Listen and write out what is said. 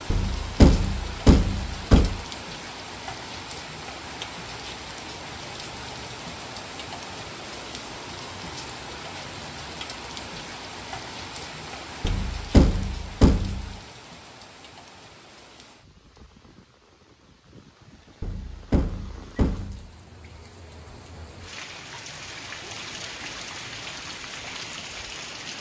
(no speech)